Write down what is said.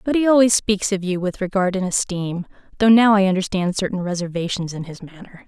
but he always speaks of you with regard and esteem, though now I understand certain reservations in his manner.